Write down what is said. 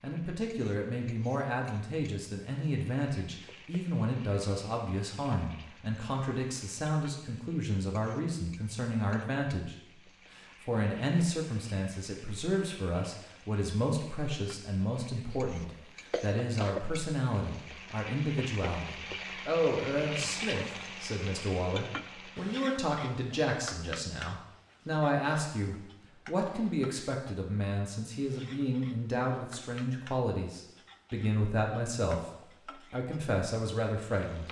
and in particular it may be more advantageous than any advantage, even when it does us obvious harm, and contradicts the soundest conclusions of our reason concerning our advantage. For in any circumstances it preserves for us what is most precious and most important, that is, our personality, our individuality. Oh, Smith, said Mr. Waller, when you were talking to Jackson just now, I ask you, what can be expected of man since he is a being endowed with strange qualities? Begin with that myself. I confess I was rather frightened.